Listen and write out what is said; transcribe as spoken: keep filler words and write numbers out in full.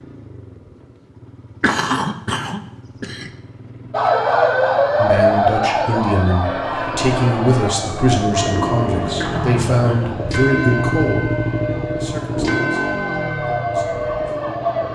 Man, Dutch, Indian, taking with us the prisoners and convicts, they found very good coal. Circumstances.